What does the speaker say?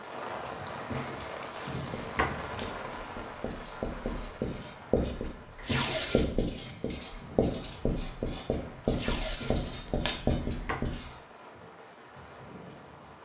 (no speech)